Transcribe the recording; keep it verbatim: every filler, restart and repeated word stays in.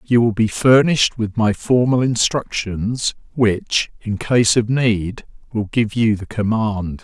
you will be furnished with my formal instructions, which, in case of need, will give you the command.